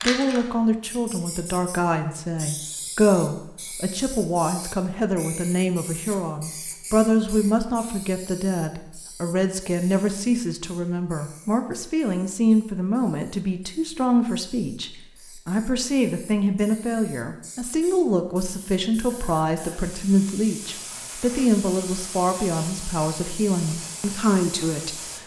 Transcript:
They will look on their children with a dark eye and say, "Go, a Chippewa has come hither with the name of a Huron." Brothers, we must not forget the dead. A redskin never ceases to remember. Margaret's feelings seemed for the moment to be too strong for speech. I perceived the thing had been a failure. A single look was sufficient to apprise the pretended leech that the invalid was far beyond his powers of healing. "Be kind to it.